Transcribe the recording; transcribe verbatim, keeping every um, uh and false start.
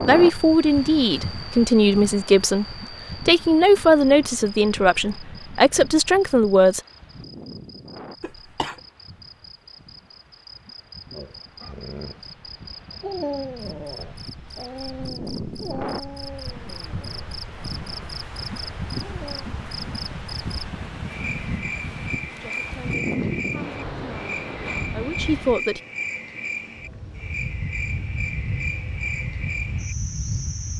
Very forward indeed, continued Missus Gibson, taking no further notice of the interruption, except to strengthen the words. By which he thought that